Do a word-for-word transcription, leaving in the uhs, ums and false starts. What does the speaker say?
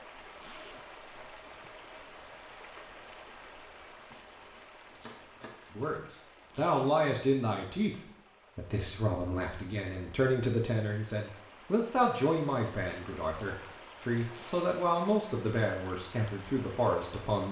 Words. Thou liest in thy teeth. At this Rollin laughed again, and turning to the tanner he said, Wilt thou join my band, good Arthur? Free, so that while most of the band were scattered through the forest upon